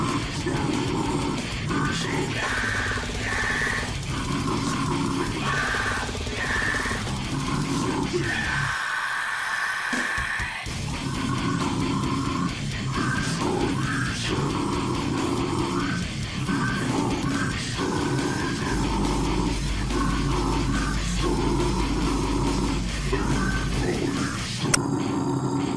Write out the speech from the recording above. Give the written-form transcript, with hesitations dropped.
(no speech)